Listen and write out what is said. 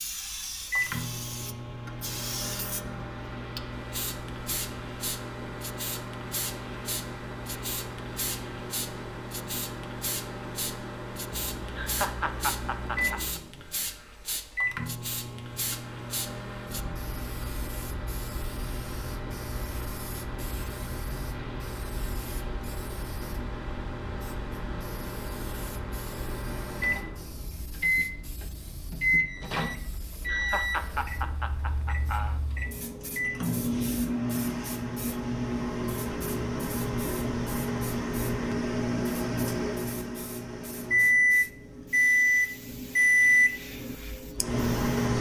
(no speech)